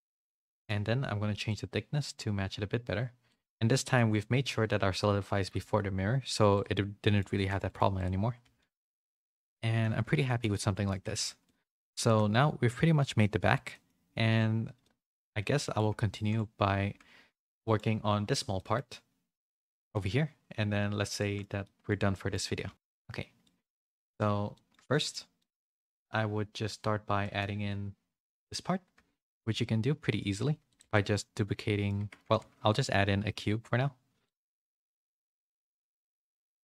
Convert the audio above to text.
And then I'm going to change the thickness to match it a bit better. And this time we've made sure that our solidify is before the mirror, so it didn't really have that problem anymore. And I'm pretty happy with something like this. So now we've pretty much made the back, and I guess I will continue by working on this small part over here. And then let's say that we're done for this video. Okay, so first I would just start by adding in this part, which you can do pretty easily by just duplicating, well, I'll just add in a cube for now.